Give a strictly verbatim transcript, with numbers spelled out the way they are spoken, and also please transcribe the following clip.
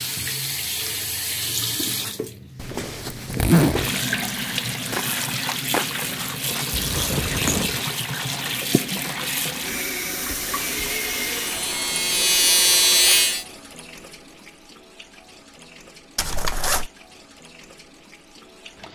(no speech)